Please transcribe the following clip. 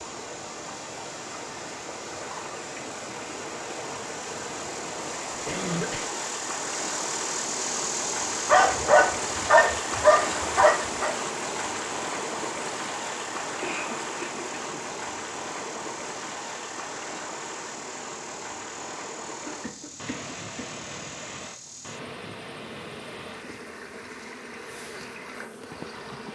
(no speech)